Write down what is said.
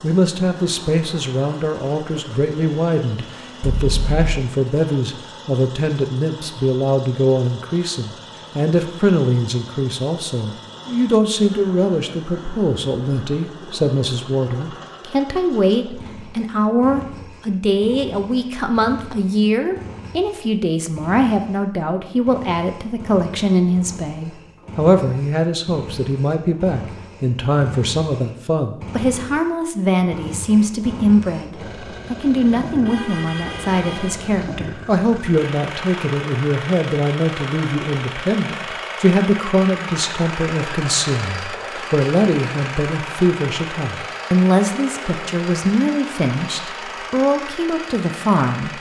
We must have the spaces round our altars greatly widened, if this passion for bevies of attendant nymphs be allowed to go on increasing, and if crinolines increase also." "You don't seem to relish the proposal, Letty," said Mrs. Wardle. "Can't I wait an hour, a day, a week, a month, a year? In a few days more, I have no doubt he will add it to the collection in his bag." However, he had his hopes that he might be back in time for some of that fun. "But his harmless vanity seems to be inbred. I can do nothing with him on that side of his character." "I hope you have not taken it in your head that I meant to leave you independent." She had the chronic distemper of concealment, where Letty had but a feverish attack. When Leslie's picture was nearly finished, Earl came up to the farm